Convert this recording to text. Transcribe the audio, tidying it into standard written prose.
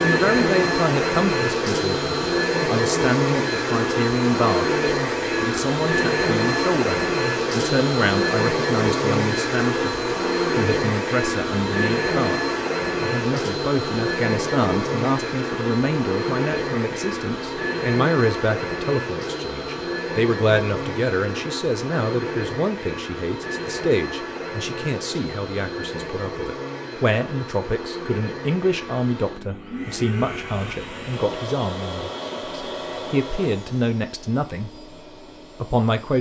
From the very day that I had come to this conclusion, I was standing at the Criterion bar, when someone tapped me on the shoulder, and turning round I recognised young Miss Stamford, who had been a dresser under me at Park. I had met us both in Afghanistan till asked me for the remainder of my natural existence. And Myra is back at the telephone exchange. They were glad enough to get her, and she says now that if there's one thing she hates, it's the stage, and she can't see how the actresses put up with it. Where in the tropics could an English army doctor have seen much hardship and got his arm wounded? He appeared to know next to nothing. Upon my quoting